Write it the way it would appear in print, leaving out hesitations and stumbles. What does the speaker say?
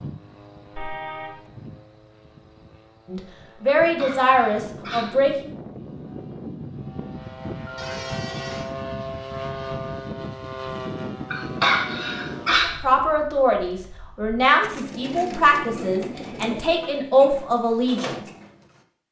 Very desirous of breaking. Proper authorities renounce his evil practices and take an oath of allegiance.